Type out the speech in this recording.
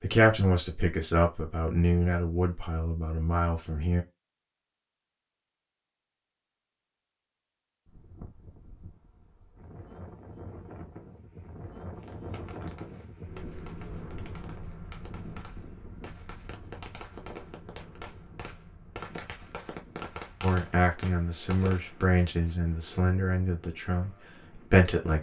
The captain was to pick us up about noon at a woodpile about a mile from here. Acting on the submerged branches and the slender end of the trunk, bent it like